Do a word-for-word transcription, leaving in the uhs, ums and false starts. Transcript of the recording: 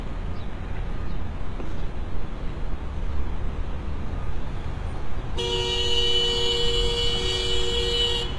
(no speech)